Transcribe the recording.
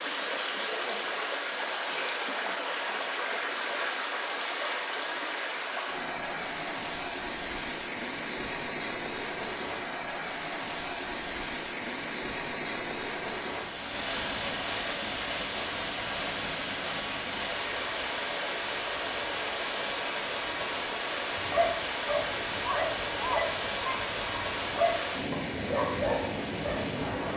(no speech)